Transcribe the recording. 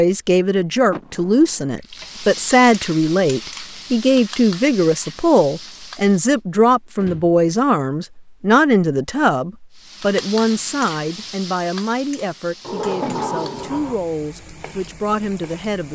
gave it a jerk to loosen it, but sad to relate, he gave too vigorous a pull, and Zip dropped from the boy's arms, not into the tub, but at one side, and by a mighty effort he gave himself 2 rolls, which brought him to the head of